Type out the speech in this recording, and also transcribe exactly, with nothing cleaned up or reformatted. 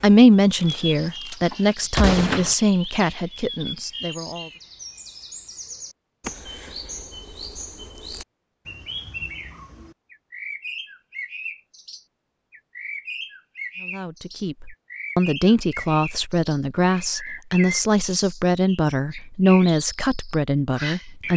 I may mention here that next time this same cat had kittens, they were all... allowed to keep. On the dainty cloth spread on the grass, and the slices of bread and butter, known as cut bread and butter,